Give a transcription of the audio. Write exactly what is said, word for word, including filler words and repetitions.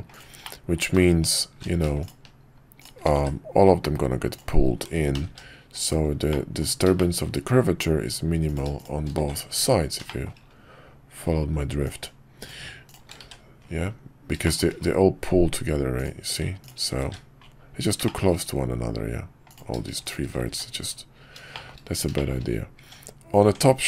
which means, you know, um, all of them gonna get pulled in. So the disturbance of the curvature is minimal on both sides, if you followed my drift. Yeah, because they, they all pull together, right? You see? So it's just too close to one another, yeah. All these three verts, just, that's a bad idea. On the top